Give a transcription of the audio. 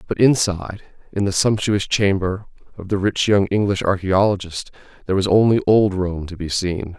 But inside, in the sumptuous chamber of the rich young English archaeologist, there was only old Rome to be seen.